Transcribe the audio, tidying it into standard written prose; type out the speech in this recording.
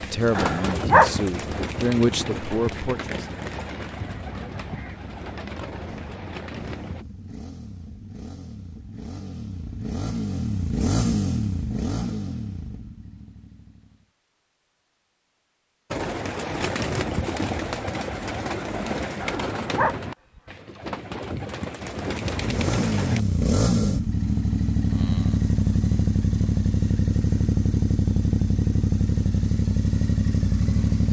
terrible moment ensued, during which the poor portress